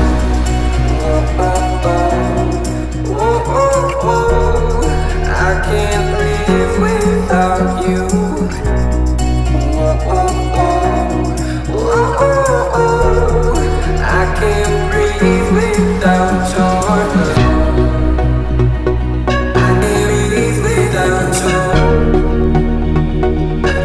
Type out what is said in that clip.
I can't live without you. I can't breathe without your love.